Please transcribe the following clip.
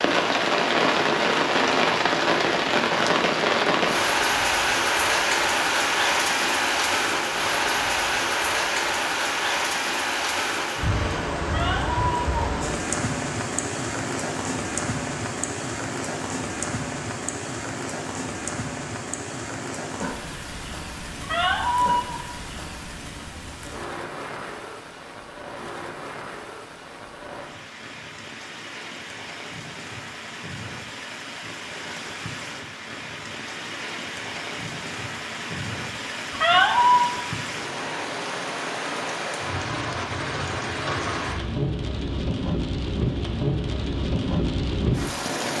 (no speech)